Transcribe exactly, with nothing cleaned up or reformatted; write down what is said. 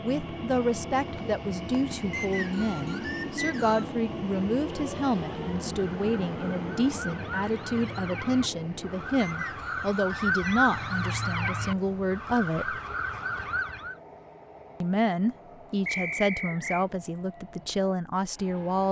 With the respect that was due to holy men, Sir Godfrey removed his helmet and stood waiting in a decent attitude of attention to the hymn, although he did not understand a single word of it. "Men," each had said to himself as he looked at the chill and austere walls